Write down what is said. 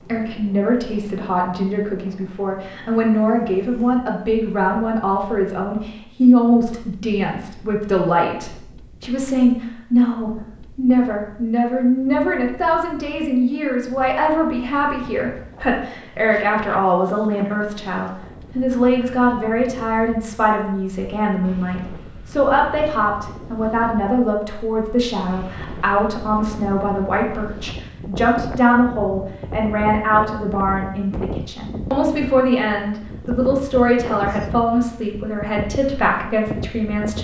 Eric had never tasted hot ginger cookies before, and when Nora gave him one, a big round one all for his own, he almost danced with delight. She was saying, "No, never, never, never in 1,000 days and years will I ever be happy here." But Eric, after all, was only an earth child, and his legs got very tired in spite of the music and the moonlight. So up they hopped, and without another look towards the shadow, out on the snow by the white birch, jumped down the hole, and ran out of the barn into the kitchen. Almost before the end, the little storyteller had fallen asleep with her head tipped back against the tree man's chest.